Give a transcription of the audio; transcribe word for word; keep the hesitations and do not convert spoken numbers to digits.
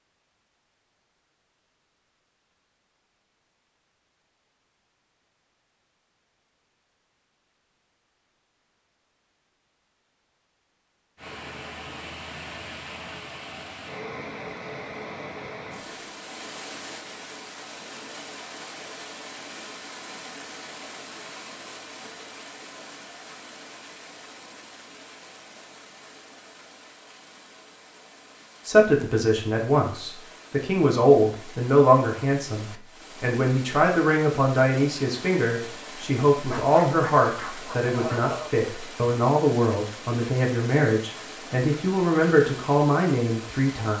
accepted the position at once. The king was old and no longer handsome, and when he tried the ring upon Dionysia's finger, she hoped with all her heart that it would not fit in all the world on the day of your marriage, and if you will remember to call my name three times.